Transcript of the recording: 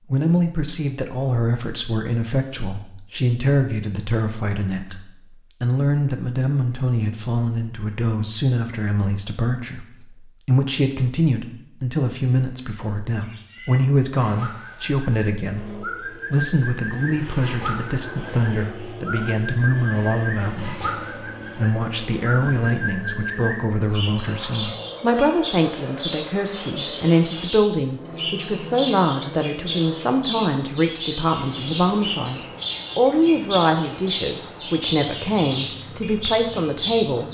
When Emily perceived that all her efforts were ineffectual, she interrogated the terrified Annette, and learned that Madame Montoni had fallen into a doze soon after Emily's departure, in which she had continued until a few minutes before her death. When he was gone, she opened it again, listened with a gloomy pleasure to the distant thunder that began to murmur along the mountains, and watched the arrowy lightnings which broke over the remoter scene. My brother thanked them for their courtesy, and entered the building, which was so large that it took him some time to reach the apartments of the Barmecide. Ordering a variety of dishes, which never came, to be placed on the table,